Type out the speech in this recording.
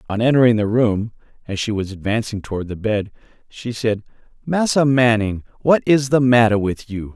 On entering the room, as she was advancing toward the bed, she said, "Massa Manning, what is the matter with you?